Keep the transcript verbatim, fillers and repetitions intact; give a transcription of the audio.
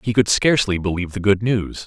He could scarcely believe the good news.